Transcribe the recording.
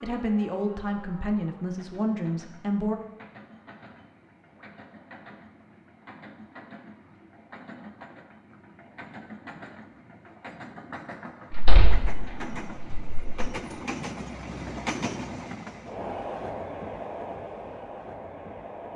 It had been the old-time companion of Mrs. Wandrum's, and bore...